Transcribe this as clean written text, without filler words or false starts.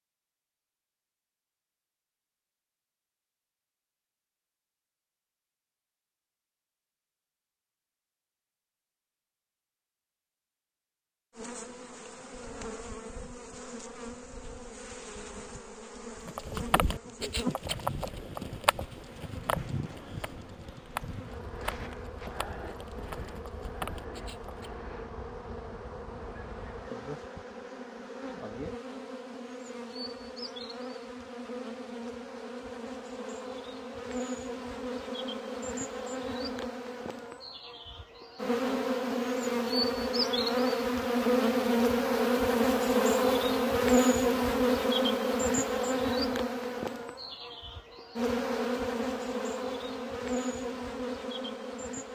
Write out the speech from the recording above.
(no speech)